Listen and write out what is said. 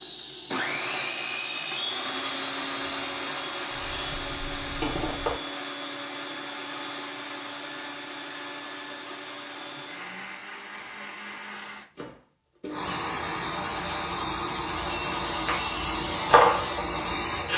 (no speech)